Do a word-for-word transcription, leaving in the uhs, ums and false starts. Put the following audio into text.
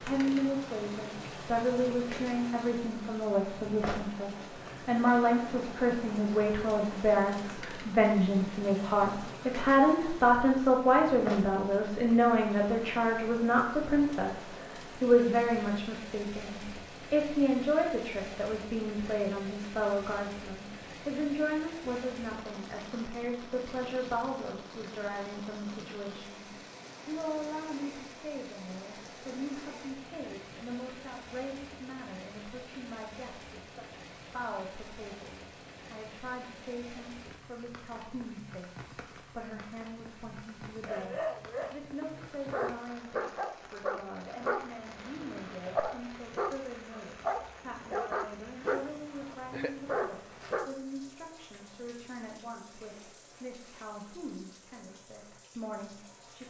Ten minutes later, Beverly was hearing everything from the lips of the princess, and Marlanx was cursing his way towards the Baron's vengeance in his heart. If Haddan had thought himself wiser than Baldos in knowing that their charge was not the princess, he was very much mistaken. If he enjoyed the trick that was being played on his fellow guardsmen, his enjoyment was as nothing as compared to the pleasure Baldos was deriving from the situation. "You will allow me to say, Venner, that you have behaved in a most outrageous manner in approaching my guest with such foul proposals," I have tried to say to him for Miss Calhoun's sake, but her hand was pointing to the door. "This note says that I am to disregard any command you may give until further notice. Half an hour later an orderly was riding in the court with instructions to return at once with Miss Calhoun's candlestick. This morning she